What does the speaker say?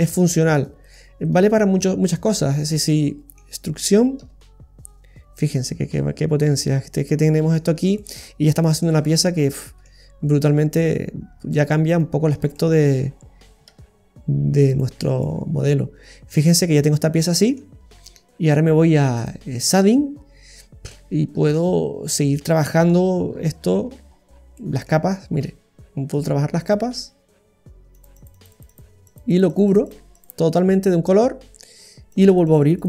es funcional. Vale para muchas cosas. Es decir, instrucción. Fíjense qué potencia. Que tenemos esto aquí y ya estamos haciendo una pieza que brutalmente ya cambia un poco el aspecto de nuestro modelo. Fíjense que ya tengo esta pieza así y ahora me voy a shading y puedo seguir trabajando esto, las capas. Mire, puedo trabajar las capas y lo cubro totalmente de un color y lo vuelvo a abrir